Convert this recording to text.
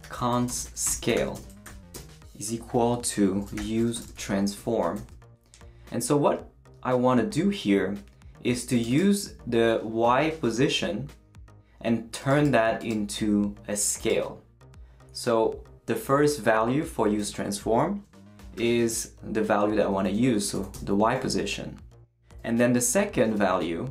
cons scale is equal to use transform. And so what I want to do here is to use the y position and turn that into a scale. So the first value for use transform is the value that I want to use, so the y position. And then the second value